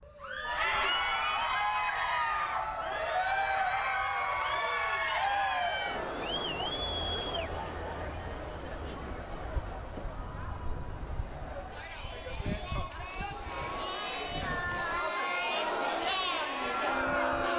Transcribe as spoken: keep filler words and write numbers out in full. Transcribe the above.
(no speech)